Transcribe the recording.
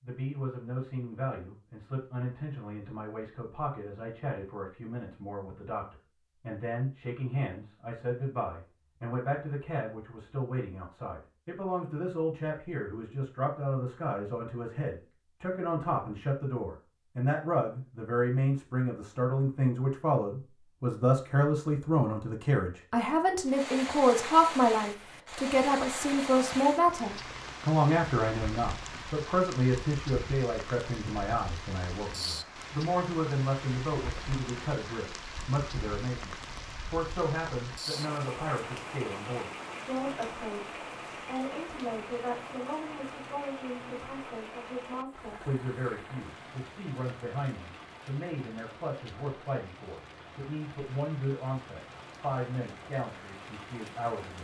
The bead was of no seeming value, and slipped unintentionally into my waistcoat pocket as I chatted for a few minutes more with the doctor. And then, shaking hands, I said goodbye, and went back to the cab which was still waiting outside. "It belongs to this old chap here who has just dropped out of the skies onto his head. Chuck it on top and shut the door." And that rug, the very mainspring of the startling things which followed, was thus carelessly thrown onto the carriage. "I haven't lived in courts half my life to get up a scene for a small matter." How long after I know not, but presently a tissue of daylight crept into my eyes, and I awoke. The Moors who had been left in the boat were speedily cut adrift, much to their amazement, for it so happened that none of the pirates had stayed on board. John approached and intimated that so long as he followed into the passage of his master. Please are very few. The sea runs behind them. The maid in their clutch is worth fighting for. It needs but one good onset. 5 minutes downstream, and she is ours again.